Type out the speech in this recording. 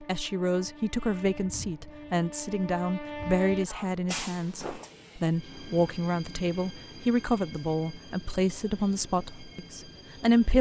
As she rose, he took her vacant seat and, sitting down, buried his head in his hands. Then, walking round the table, he recovered the bowl and placed it upon the spot. An impaled